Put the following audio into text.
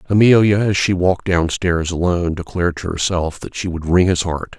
Amelia, as she walked downstairs alone, declared to herself that she would wring his heart